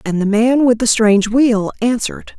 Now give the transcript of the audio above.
And the man with the strange wheel answered,